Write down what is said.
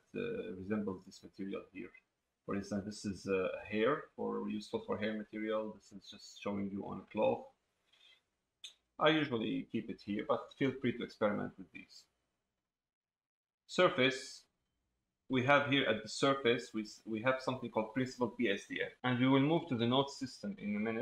resembles this material here. For instance, this is hair, useful for hair material. This is just showing you on a cloth. I usually keep it here, but feel free to experiment with these. Surface, we have here at the surface, we have something called principled BSDF, and we will move to the node system in a minute.